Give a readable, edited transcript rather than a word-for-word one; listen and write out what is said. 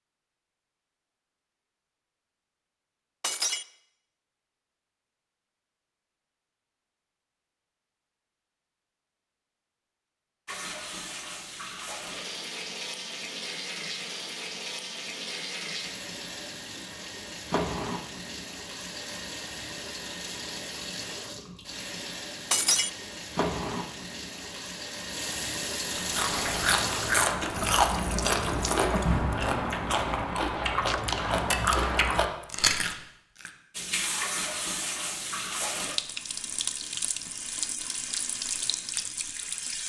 (no speech)